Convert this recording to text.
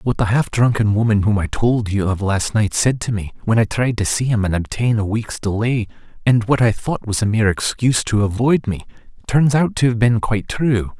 what the half-drunken woman whom I told you of last night said to me when I tried to see him and obtain a week's delay, and what I thought was a mere excuse to avoid me, turns out to have been quite true.